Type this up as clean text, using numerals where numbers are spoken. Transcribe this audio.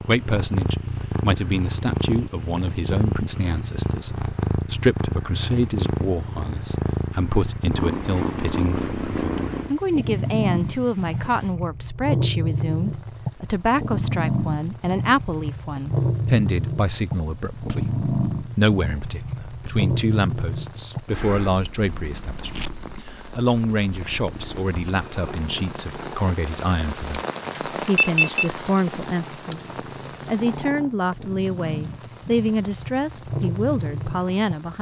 The great personage might have been the statue of one of his own princely ancestors, stripped of a crusader's war harness and put into an ill-fitting frock coat. "I'm going to give Anne 2 of my cotton warp spreads," she resumed, "a tobacco-stripe one and an apple-leaf one." Ended by signal abruptly, nowhere in particular, between 2 lampposts before a large drapery establishment, a long range of shops already lapped up in sheets of corrugated iron for them, he finished with scornful emphasis, as he turned loftily away, leaving a distressed, bewildered Pollyanna behind.